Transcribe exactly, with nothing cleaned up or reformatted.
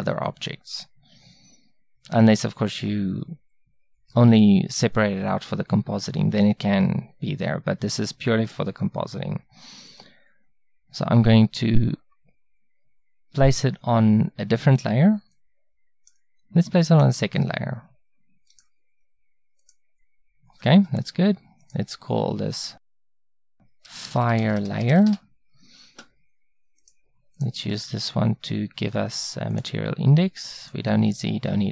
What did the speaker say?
other objects. Unless, of course, you only separate it out for the compositing, then it can be there, but this is purely for the compositing. So I'm going to place it on a different layer. Let's place it on a second layer. Okay, that's good. Let's call this fire layer. Let's use this one to give us a material index. We don't need Z, don't need